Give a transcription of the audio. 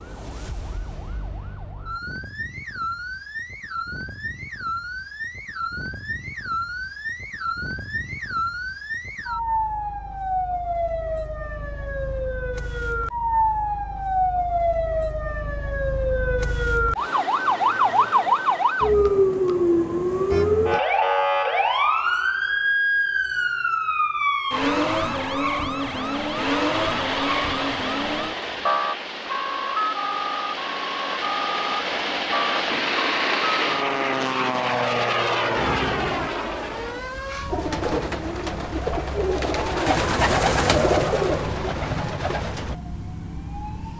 (no speech)